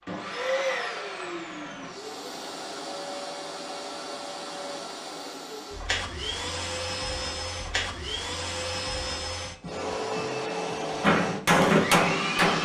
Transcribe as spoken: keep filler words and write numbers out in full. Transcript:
(no speech)